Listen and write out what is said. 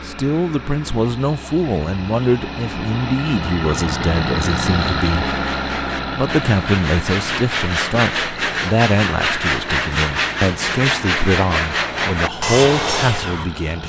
Still the Prince was no fool, and wondered if indeed he was as dead as he seemed to be. But the captain lay so stiff and stark that at last he was taken in, and had scarcely put it on when the whole castle began to